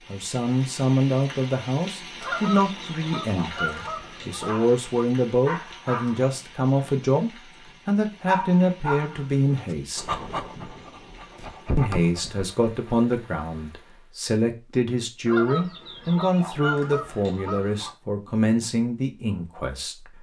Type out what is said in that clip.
Her son, summoned out of the house, did not re-enter. His oars were in the boat, having just come off a job, and the captain appeared to be in haste. In haste has got upon the ground, selected his jury, and gone through the formularies for commencing the inquest.